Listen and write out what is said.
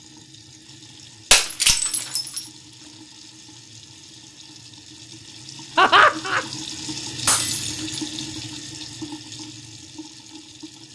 (no speech)